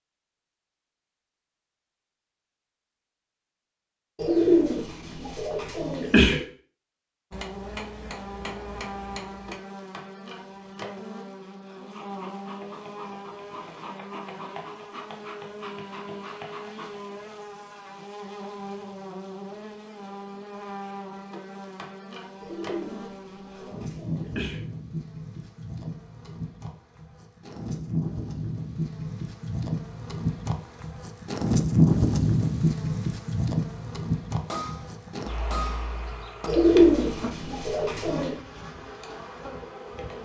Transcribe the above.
(no speech)